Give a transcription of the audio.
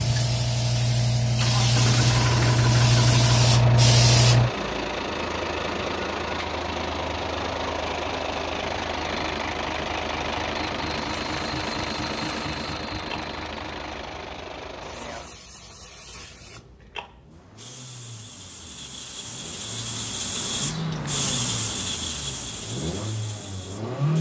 (no speech)